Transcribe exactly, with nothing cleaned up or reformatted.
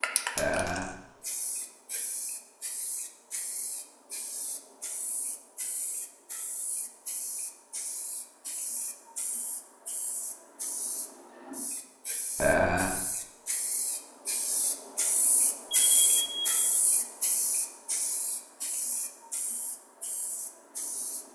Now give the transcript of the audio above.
(no speech)